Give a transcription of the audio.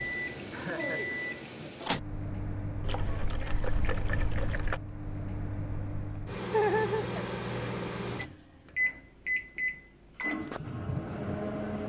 (no speech)